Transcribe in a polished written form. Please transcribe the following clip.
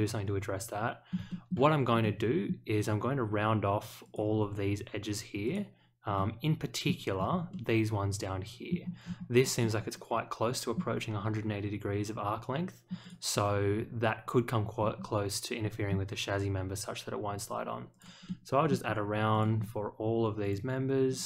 do something to address that. What I'm going to do is I'm going to round off all of these edges here. In particular, these ones down here. This seems like it's quite close to approaching 180 degrees of arc length, so that could come quite close to interfering with the chassis member such that it won't slide on. So I'll just add a round for all of these members.